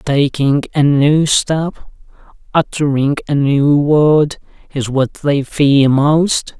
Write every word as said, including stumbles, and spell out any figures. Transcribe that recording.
Taking a new step, uttering a new word is what they fear most.